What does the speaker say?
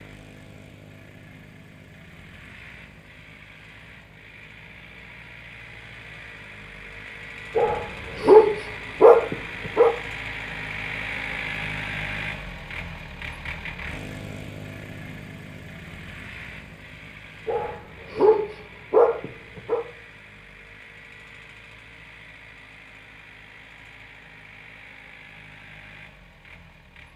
(no speech)